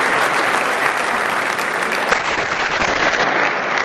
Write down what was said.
(no speech)